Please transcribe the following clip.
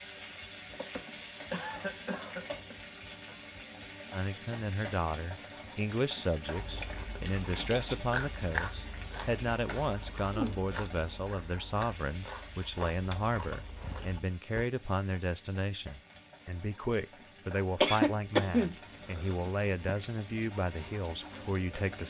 Annika and her daughter, English subjects, and in distress upon the coast, had not at once gone on board the vessel of their sovereign, which lay in the harbor, and been carried upon their destination. And be quick, for they will fight like mad, and he will lay a dozen of you by the heels before you take the